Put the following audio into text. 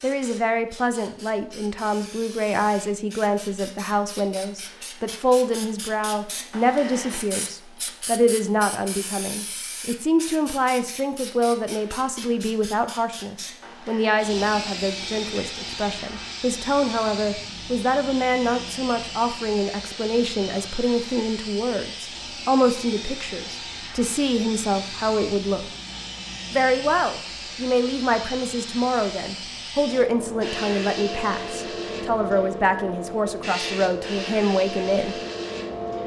There is a very pleasant light in Tom's blue-gray eyes as he glances at the house windows. That fold in his brow never disappears, that it is not unbecoming. It seems to imply a strength of will that may possibly be without harshness, when the eyes and mouth have their gentlest expression. His tone, however, was that of a man not so much offering an explanation as putting a thing into words, almost into pictures, to see himself how it would look. "Very well. You may leave my premises tomorrow, then. Hold your insolent tongue and let me pass." Tulliver was backing his horse across the road to let him waken in.